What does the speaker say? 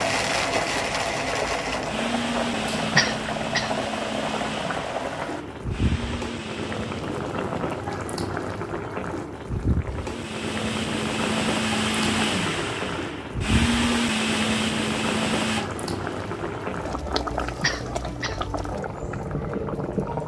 (no speech)